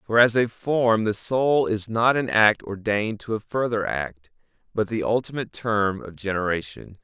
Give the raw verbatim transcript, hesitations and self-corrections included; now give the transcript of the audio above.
For as a form, the soul is not an act ordained to a further act, but the ultimate term of generation.